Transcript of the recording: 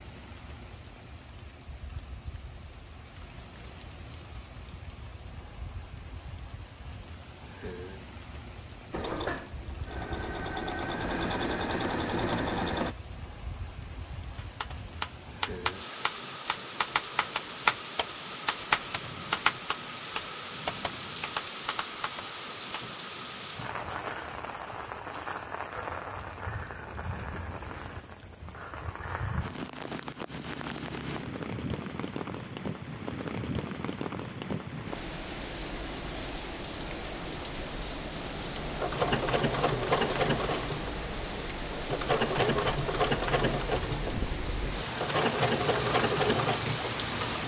(no speech)